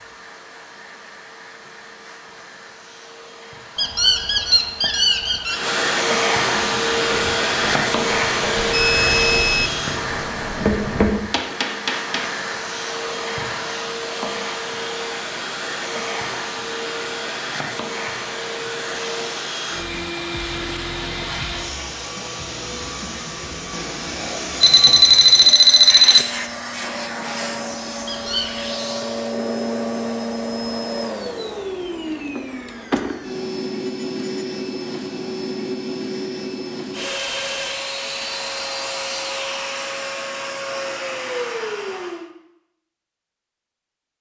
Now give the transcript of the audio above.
(no speech)